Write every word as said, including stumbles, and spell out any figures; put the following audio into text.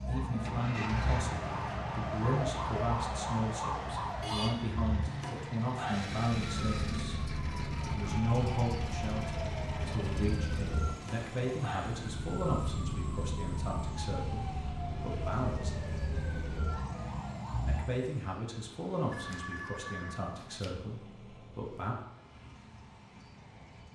Even if landing impossible, the glimpse of the vast snow slopes right behind put one off from the bounding surface. There was no hope of shelter until we reached the deck bathing habit has fallen off since we crossed the Antarctic Circle, but balanced. Neck bathing habit has fallen off since we crossed the Antarctic Circle, but balanced.